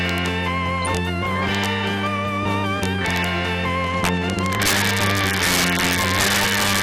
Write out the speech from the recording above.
(no speech)